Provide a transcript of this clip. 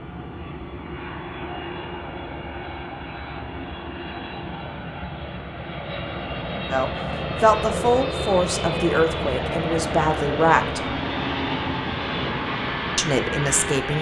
Felt the full force of the earthquake and was badly racked. In escaping